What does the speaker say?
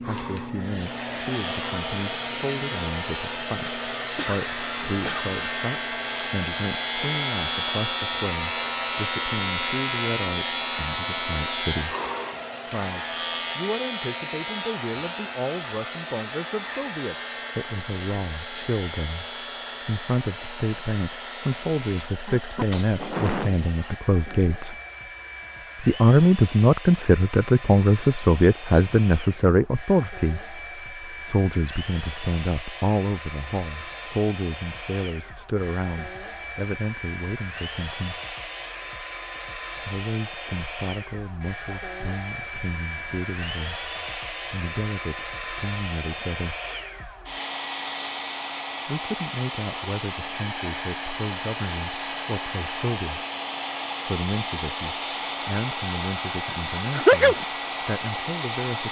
After a few minutes, 2 of the contents folded around with a thump. Part 3 closed shut, and it went swinging off across the square, disappearing through the red arch into the quiet city. Frank, you are anticipating the will of the All-Russian Congress of Soviets. It was a raw, chill day. In front of the State Bank, some soldiers with fixed bayonets were standing at the closed gates. The army does not consider that the Congress of Soviets has the necessary authority. Soldiers began to stand up all over the hall. Soldiers and sailors stood around, evidently waiting for something. Always the methodical, muffled tone of cannon through the window, and the delegates screaming at each other. We couldn't make out whether the sentries were pro-government or pro-Soviet. For the Mensheviki, and from the Mensheviki International, that until the verification